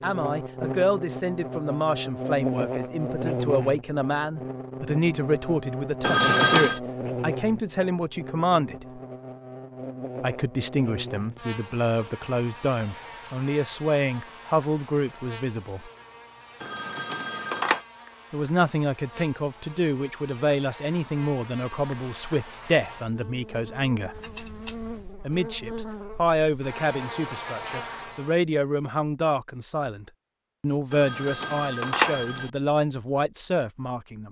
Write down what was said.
Am I, a girl descended from the Martian flame workers, impotent to awaken a man? But Anita retorted with a touch of spirit. I came to tell him what you commanded. I could distinguish them through the blur of the closed dome. Only a swaying, huddled group was visible. There was nothing I could think of to do which would avail us anything more than a probable swift death under Miko's anger. Amidships, high over the cabin superstructure, the radio room hung dark and silent. No verdurous islands showed with the lines of white surf marking them.